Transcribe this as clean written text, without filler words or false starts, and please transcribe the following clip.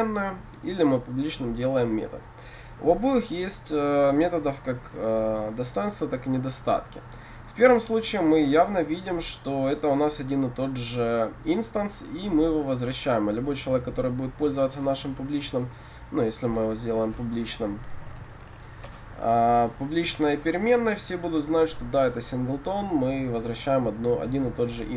или мы публичным делаем метод. У обоих есть методов как достоинства, так и недостатки. В первом случае мы явно видим, что это у нас один и тот же инстанс, и мы его возвращаем. И любой человек, который будет пользоваться нашим публичным, ну если мы его сделаем публичным, публичной переменной, все будут знать, что да, это синглтон, мы возвращаем один и тот же инстанс.